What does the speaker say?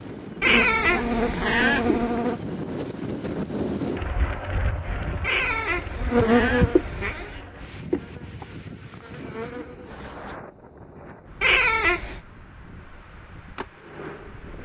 (no speech)